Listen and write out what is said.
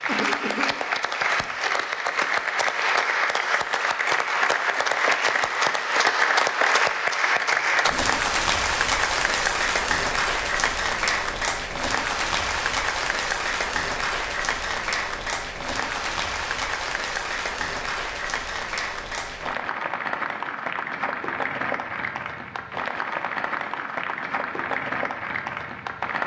(no speech)